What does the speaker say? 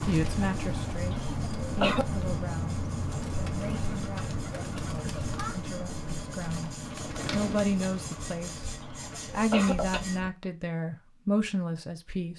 See, it's mattress straight. See, little brown. Nobody knows the place. Agony that enacted there, motionless as peace.